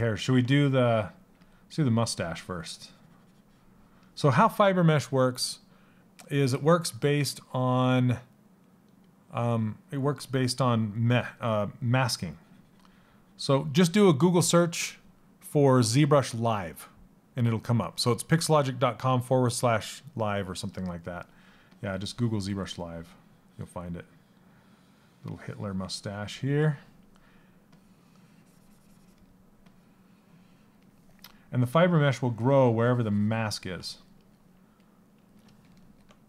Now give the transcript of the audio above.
Here, should we do let's do the mustache first. So how fiber mesh works is it works based on masking. So just do a Google search for ZBrush Live and it'll come up. So it's pixelogic.com/live or something like that. Yeah, just Google ZBrush Live. You'll find it. Little Hitler mustache here. And the fiber mesh will grow wherever the mask is.